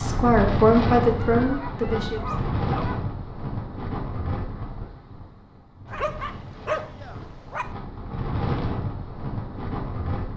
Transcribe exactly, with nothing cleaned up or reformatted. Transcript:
Square formed by the throne, the bishops.